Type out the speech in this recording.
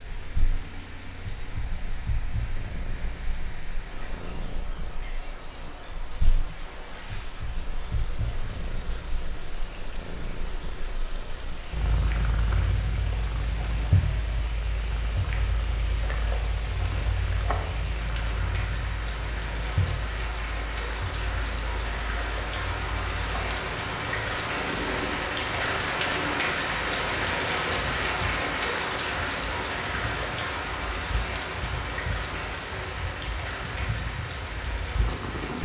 (no speech)